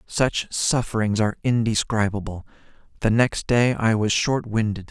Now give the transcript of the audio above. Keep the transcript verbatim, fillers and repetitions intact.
Such sufferings are indescribable. The next day I was short-winded.